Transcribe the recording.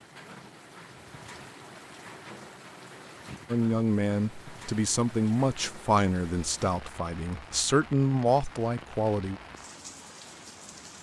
Young man to be something much finer than stout fighting, certain moth-like quality.